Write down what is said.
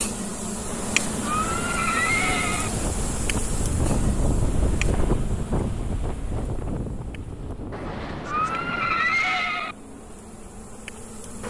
(no speech)